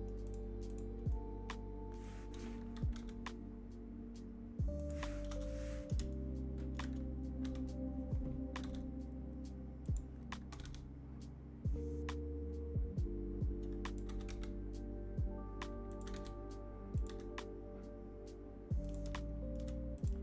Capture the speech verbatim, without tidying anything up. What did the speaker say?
(no speech)